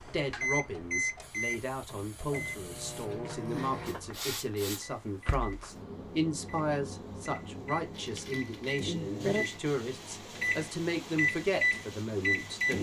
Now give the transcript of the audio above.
Dead robins laid out on poulterers' stalls in the markets of Italy and southern France inspires such righteous indignation in British tourists as to make them forget for the moment that